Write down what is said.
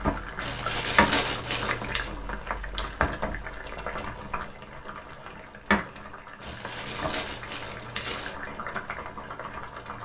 (no speech)